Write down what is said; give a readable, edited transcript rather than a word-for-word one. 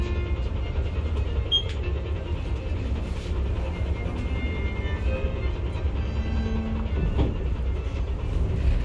(no speech)